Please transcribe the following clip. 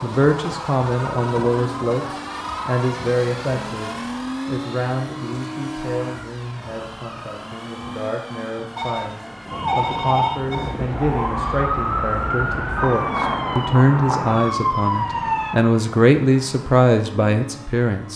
The birch is common on the lower slopes and is very effective. Its round, leafy, pale green head contrasting with dark, narrow spines of the conifers and giving a striking character to the forest. He turned his eyes upon it, and was greatly surprised by its appearance.